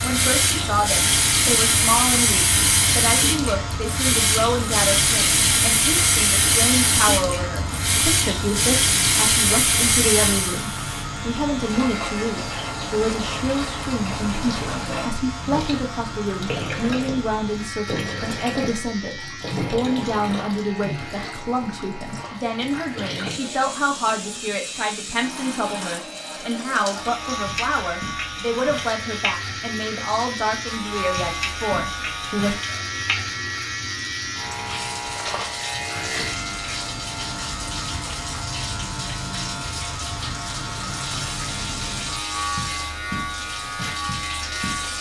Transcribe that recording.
When first he saw them, they were small and weak, but as he looked, they seemed to grow and gather strength, and each seemed a strange power over her. Sister Yusuf, as he rushed into the other room. We haven't a minute to lose. There was a shrill scream from Peter as he fluttered across the room, moving round in circles and ever descended, borne down under the weight that clung to him. Then in her dream, she felt how hard the spirits tried to tempt and trouble her, and how, but for her flower, they would have led her back and made all dark and dreary as before.